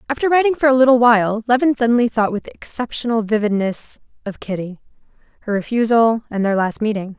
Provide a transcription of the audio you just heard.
After writing for a little while, Levin suddenly thought with exceptional vividness of Kitty, her refusal, and their last meeting.